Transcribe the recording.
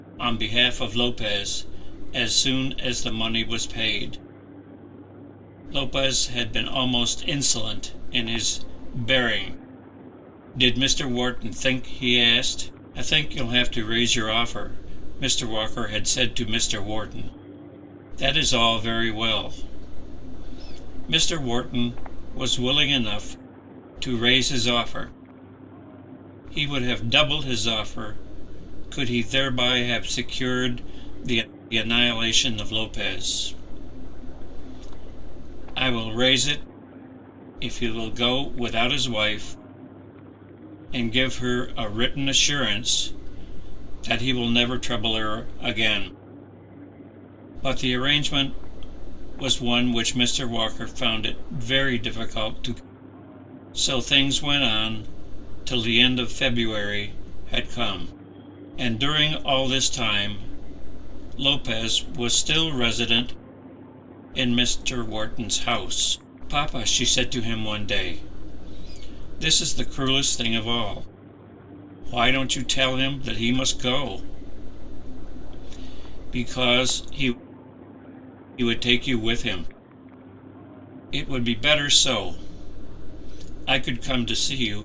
on behalf of Lopez as soon as the money was paid. Lopez had been almost insolent in his bearing. "Did Mr. Wharton think?" he asked. "I think you'll have to raise your offer," Mr. Walker had said to Mr. Wharton. "That is all very well." Mr. Wharton was willing enough to raise his offer. He would have doubled his offer could he thereby have secured the annihilation of Lopez. "I will raise it if he will go without his wife and give her a written assurance that he will never trouble her again." But the arrangement was one which Mr. Walker found it very difficult to. So things went on till the end of February had come, and during all this time Lopez was still resident in Mr. Wharton's house. "Papa," she said to him one day, "this is the cruelest thing of all. Why don't you tell him that he must go?" "Because he would take you with him." "It would be better so. I could come to see you